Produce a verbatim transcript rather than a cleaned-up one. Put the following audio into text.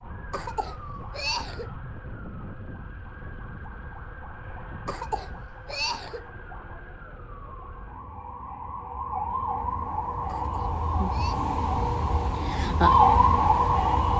Uh,